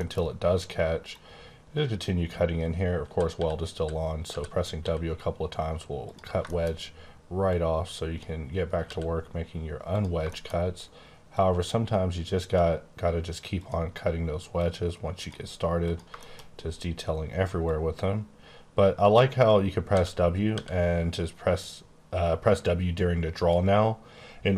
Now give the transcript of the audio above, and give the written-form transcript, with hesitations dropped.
until it does catch. Just continue cutting in here. Of course, weld is still on, so pressing W a couple of times will cut wedge right off so you can get back to work making your unwedged cuts. However, sometimes you just gotta just keep on cutting those wedges once you get started, just detailing everywhere with them. But I like how you can press W and just press W during the draw now.